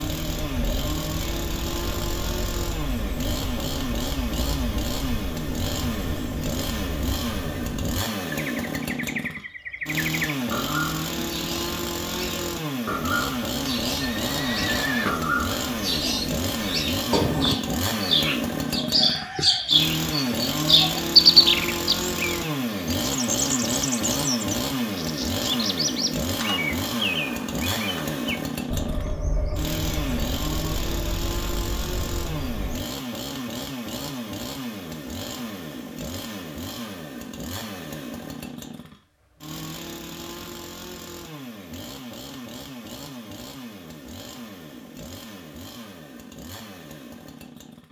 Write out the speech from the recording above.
(no speech)